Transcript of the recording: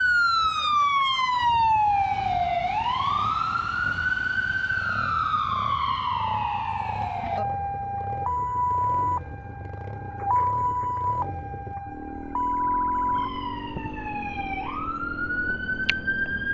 (no speech)